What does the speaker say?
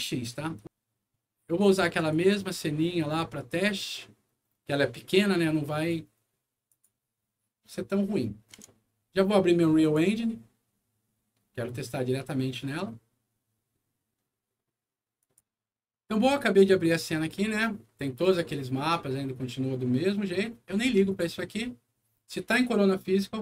X, tá? Eu vou usar aquela mesma ceninha lá para teste, que ela é pequena, né? Não vai ser tão ruim. Já vou abrir meu Unreal Engine. Quero testar diretamente nela. Então, bom, acabei de abrir a cena aqui, né? Tem todos aqueles mapas, ainda continua do mesmo jeito. Eu nem ligo para isso aqui. Se está em Corona Physical,